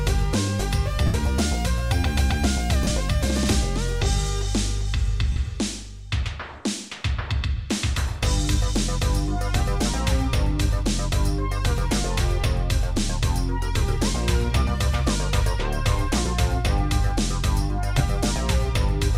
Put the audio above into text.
(no speech)